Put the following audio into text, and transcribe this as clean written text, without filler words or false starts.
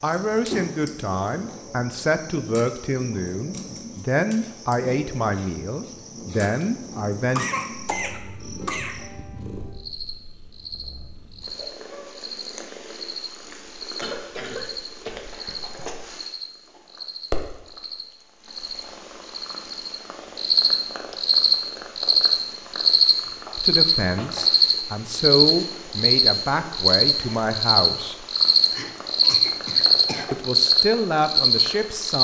I rose in good time, and set to work till noon. Then I ate my meal. Then I went. To the fence, and so made a back way to my house. It was still left on the ship's side.